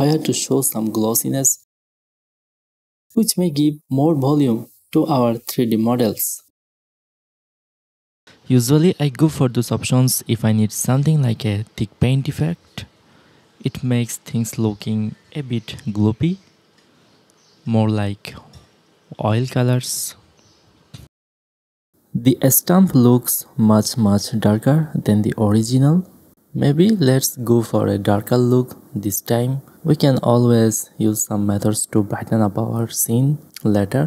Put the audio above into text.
I had to show some glossiness, which may give more volume to our 3D models. Usually I go for those options if I need something like a thick paint effect. It makes things looking a bit gloopy, more like oil colors. The stamp looks much darker than the original. Maybe let's go for a darker look this time. We can always use some methods to brighten up our scene later.